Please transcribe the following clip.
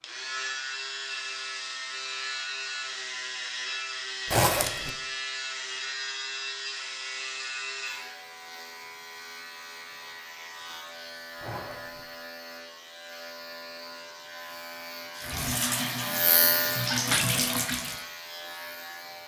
(no speech)